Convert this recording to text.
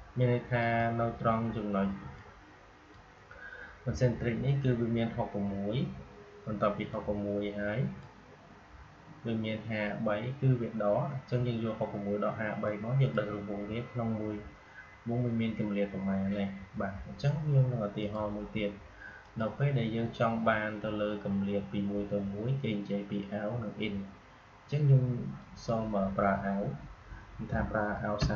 như là nối trong dùng nói concentric này cứ bị miền học của muối còn tập bị học của muối ấy bị miền hà 7 cứ việc đó trong những vô học của muối đó hà 7 nó nhận được vùng ghép long mùi vùng miền kìm liệt của mày này bạn chắc nhưng là tỷ ho một tiền đọc cái đây dương trong bàn tờ lơ cầm liệt vì mùi tờ muối trên chạy bị áo được in chắc nhưng so mở pra áo tham pra áo